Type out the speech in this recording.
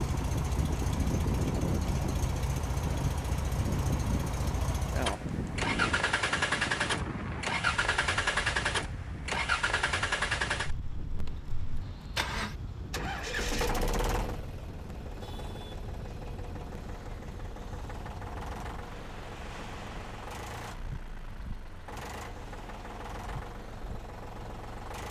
(no speech)